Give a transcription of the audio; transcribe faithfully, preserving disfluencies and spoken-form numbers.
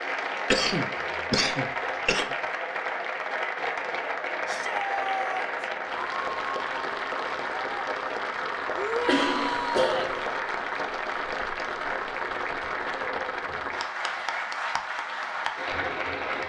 (no speech)